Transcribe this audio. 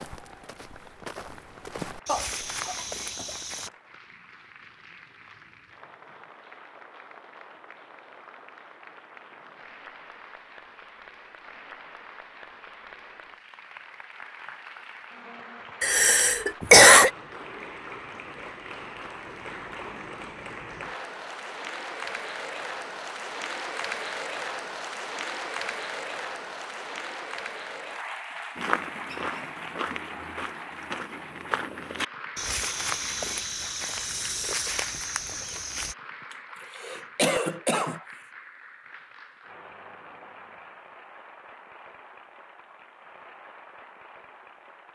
(no speech)